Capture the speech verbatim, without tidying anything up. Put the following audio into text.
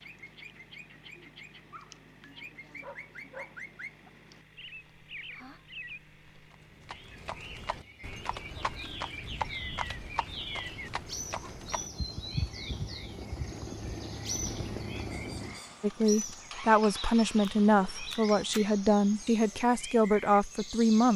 That was punishment enough for what she had done. She had cast Gilbert off for three months.